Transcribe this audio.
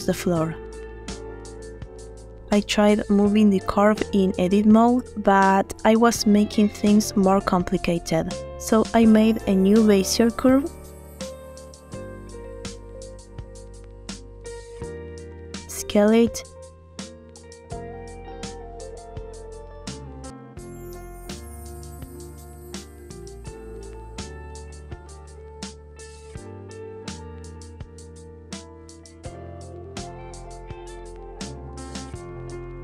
the floor. I tried moving the curve in edit mode, but I was making things more complicated, so I made a new Bezier curve. Scale it,